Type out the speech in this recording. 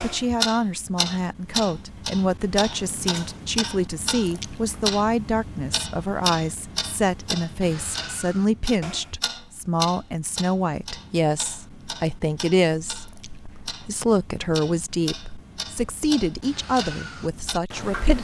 but she had on her small hat and coat, and what the Duchess seemed chiefly to see was the wide darkness of her eyes, set in a face suddenly pinched, small and snow-white. "Yes, I think it is." His look at her was deep. Succeeded each other with such rapidity